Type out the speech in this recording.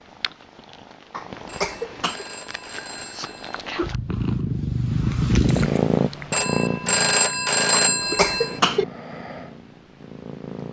(no speech)